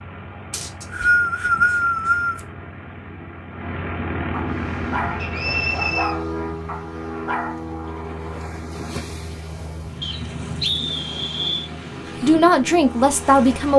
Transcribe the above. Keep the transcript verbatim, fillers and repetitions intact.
Do not drink, lest thou become a